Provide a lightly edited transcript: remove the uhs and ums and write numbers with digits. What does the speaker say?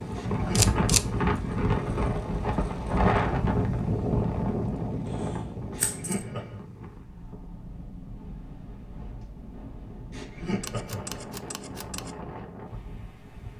(no speech)